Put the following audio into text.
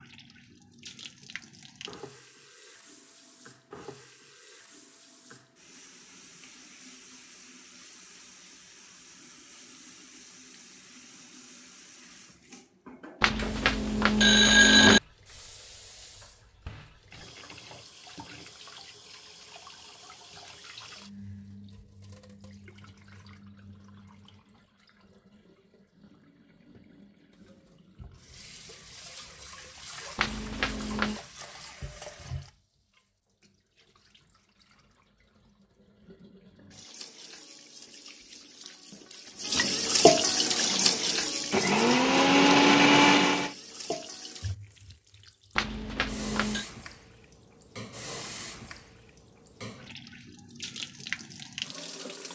(no speech)